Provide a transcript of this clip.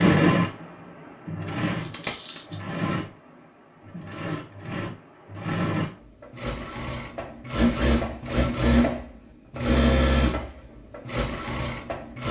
(no speech)